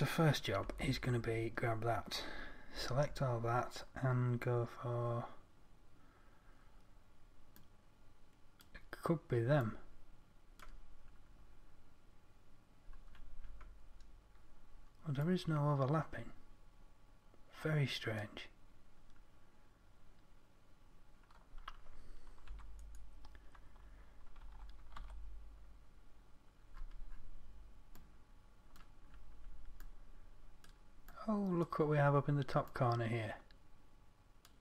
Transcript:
the first job is going to be grab that, select all that and go for, it could be them. Well, there is no overlapping. Very strange. Oh, look what we have up in the top corner here.